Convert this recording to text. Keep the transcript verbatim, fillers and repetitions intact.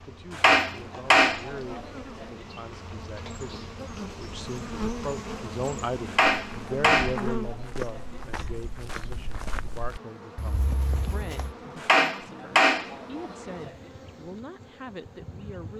The two was always weary of Constance's activity, which seemed to approach his own idleness. Very readily let him go, and gave him permission to Barclay become. Brent, the philosopher, he had said, "We'll not have it that we are really